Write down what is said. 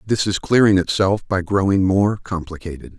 This is clearing itself by growing more complicated.